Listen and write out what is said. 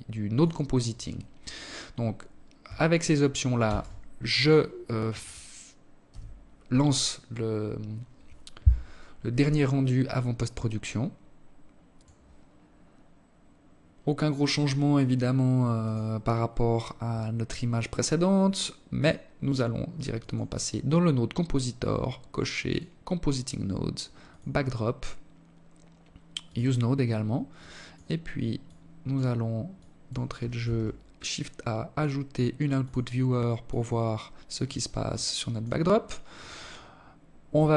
du node compositing. Donc avec ces options-là, je lance le dernier rendu avant post-production. Aucun gros changement évidemment par rapport à notre image précédente, mais nous allons directement passer dans le node compositor, cocher compositing nodes, backdrop, use node également, et puis nous allons d'entrée de jeu Shift A ajouter une output viewer pour voir ce qui se passe sur notre backdrop. On va